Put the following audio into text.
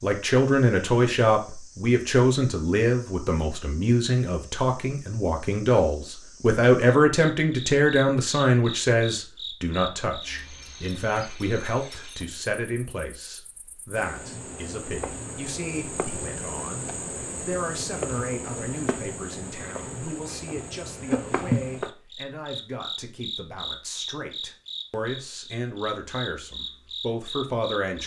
Like children in a toy shop, we have chosen to live with the most amusing of talking and walking dolls, without ever attempting to tear down the sign which says, "Do not touch." In fact, we have helped to set it in place. That is a pity. You see, he went on, there are 7 or 8 other newspapers in town who will see it just the other way, and I've got to keep the balance straight. Glorious and rather tiresome, both for father and